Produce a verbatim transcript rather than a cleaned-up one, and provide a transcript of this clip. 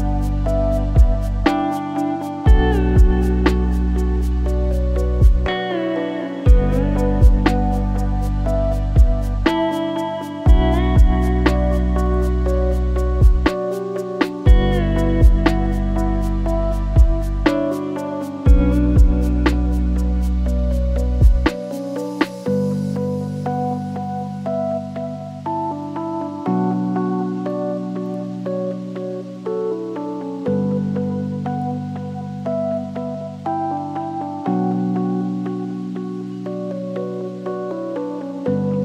(no speech)